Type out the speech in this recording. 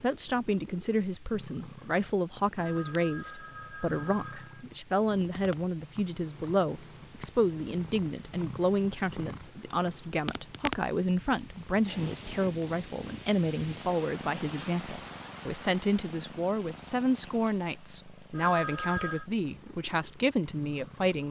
Without stopping to consider his person, the rifle of Hawkeye was raised, but a rock, which fell on the head of one of the fugitives below, exposed the indignant and glowing countenance of the honest Gamut. Hawkeye was in front, brandishing his terrible rifle and animating his followers by his example. "I was sent into this war with 70 knights. Now I have encountered with thee, which hast given to me a fighting